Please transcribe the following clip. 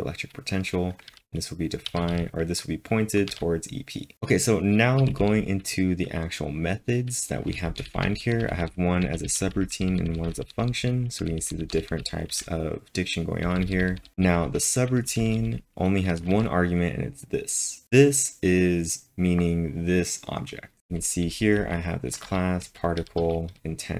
electric potential. This will be defined, or this will be pointed towards EP. Okay, so now going into the actual methods that we have defined here, I have one as a subroutine and one as a function. So we can see the different types of diction going on here. Now the subroutine only has one argument, and it's this. This is meaning this object. You can see here I have this class particle intent